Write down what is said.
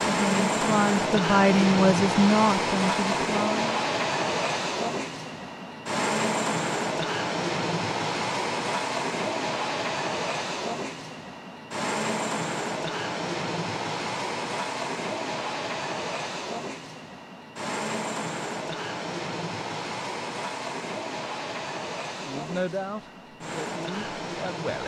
The hiding was is not going to be closed. You've no doubt that you have well